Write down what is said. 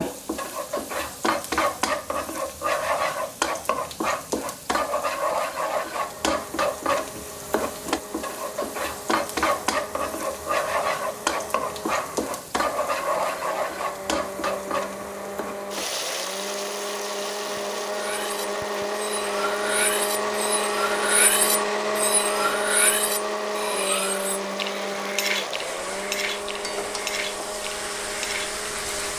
(no speech)